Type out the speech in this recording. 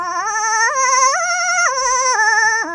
(no speech)